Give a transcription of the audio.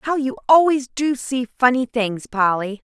How you always do see funny things, Polly.